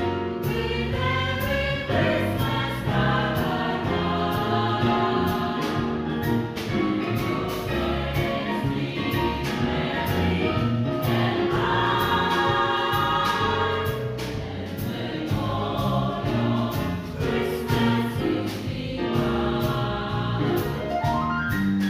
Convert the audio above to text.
(no speech)